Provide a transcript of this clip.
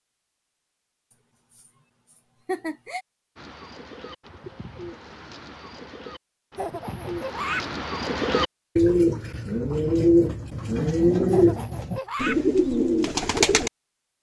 (no speech)